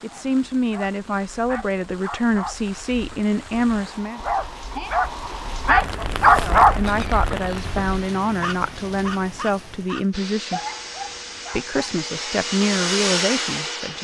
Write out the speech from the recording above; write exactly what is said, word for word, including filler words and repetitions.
It seemed to me that if I celebrated the return of C C in an amorous manner, and I thought that I was bound in honor not to lend myself to the imposition. Big Christmas a step nearer realization, said Jim.